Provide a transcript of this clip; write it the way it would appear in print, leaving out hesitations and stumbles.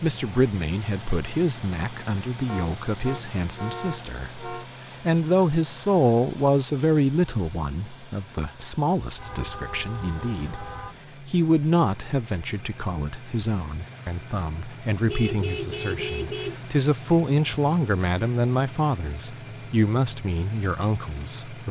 Mr. Bridmain had put his neck under the yoke of his handsome sister, and though his soul was a very little one, of the smallest description indeed, he would not have ventured to call it his own, and thumbed, and repeating his assertion, "'Tis a full inch longer, madam, than my father's." "You must mean your uncle's,"